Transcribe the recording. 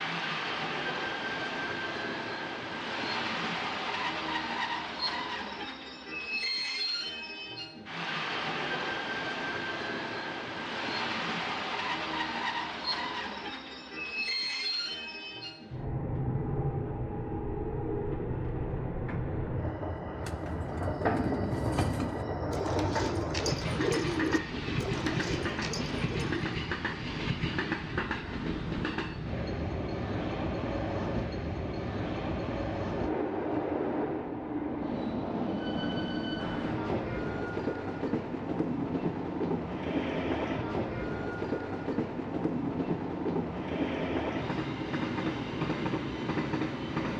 (no speech)